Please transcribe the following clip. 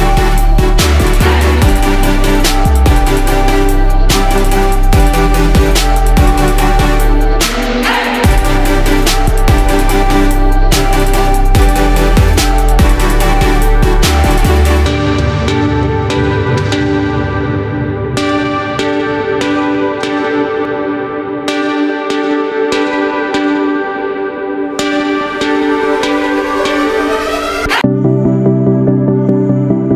(no speech)